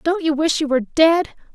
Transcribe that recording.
Don't you wish you were dead?